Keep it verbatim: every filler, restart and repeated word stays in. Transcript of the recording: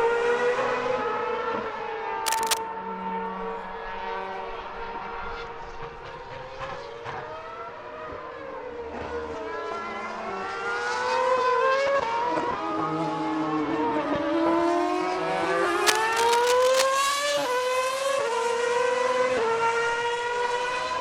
(no speech)